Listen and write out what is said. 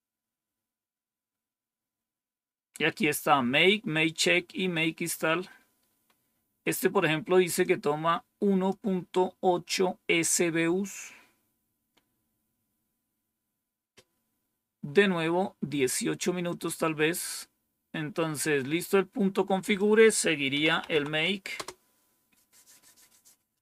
Y aquí está make check y make install. Este, por ejemplo, dice que toma 1.8 SBUs. De nuevo, 18 minutos tal vez. Entonces, listo el punto configure, seguiría el make.